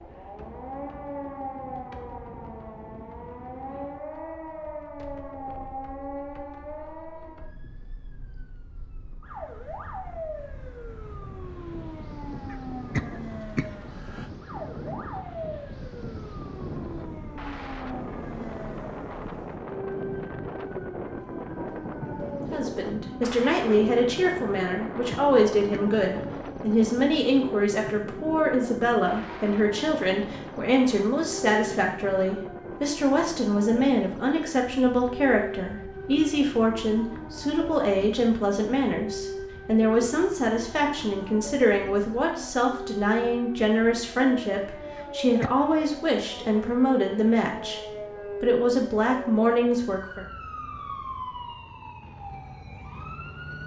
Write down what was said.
Mr. Knightley had a cheerful manner, which always did him good, and his many inquiries after poor Isabella and her children were answered most satisfactorily. Mr. Weston was a man of unexceptionable character, easy fortune, suitable age, and pleasant manners, and there was some satisfaction in considering with what self-denying, generous friendship she had always wished and promoted the match. But it was a black morning's work for her.